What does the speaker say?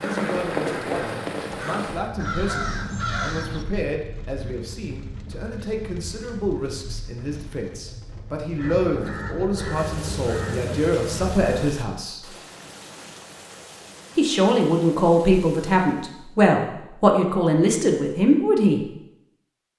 Mark left in prison and was prepared, as we have seen, to undertake considerable risks in his defense. But he loathed with all his heart and soul the idea of supper at his house. He surely wouldn't call people that haven't, well, what you'd call enlisted with him, would he?